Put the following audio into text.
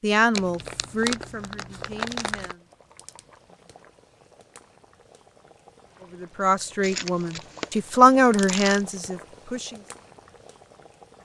The animal, freed from her detaining hand, over the prostrate woman. She flung out her hands as if pushing